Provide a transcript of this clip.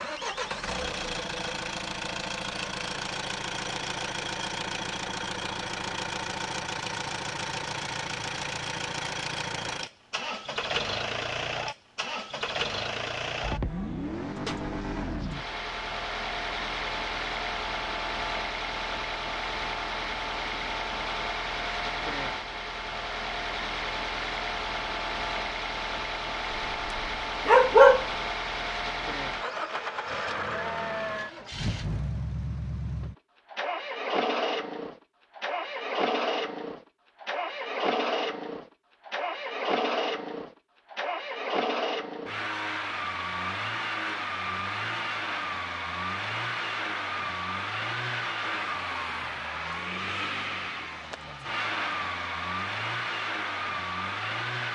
(no speech)